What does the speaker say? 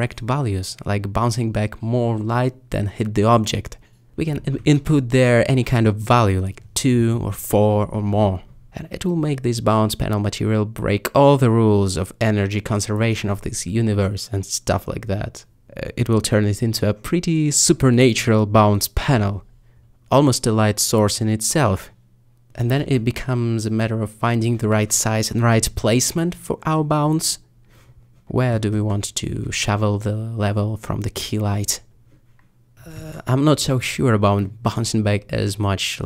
correct values, like bouncing back more light than hit the object. We can input there any kind of value, like 2 or 4 or more. And it will make this bounce panel material break all the rules of energy conservation of this universe and stuff like that. It will turn it into a pretty supernatural bounce panel, almost a light source in itself. And then it becomes a matter of finding the right size and right placement for our bounce. Where do we want to shovel the level from the key light? I'm not so sure about bouncing back as much